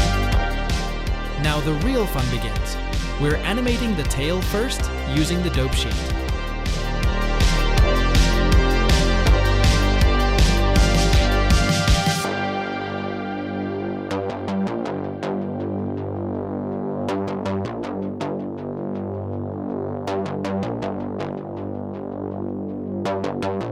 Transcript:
Now the real fun begins. We're animating the tail first using the dope sheet.